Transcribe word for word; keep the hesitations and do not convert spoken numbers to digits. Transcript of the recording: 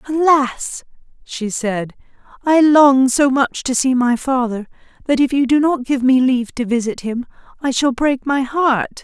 "Alas," she said, "I long so much to see my father, that if you do not give me leave to visit him, I shall break my heart."